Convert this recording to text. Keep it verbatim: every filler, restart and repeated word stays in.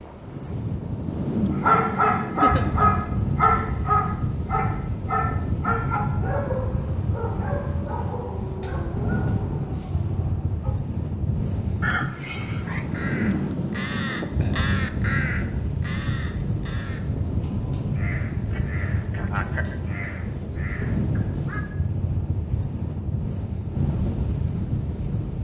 (no speech)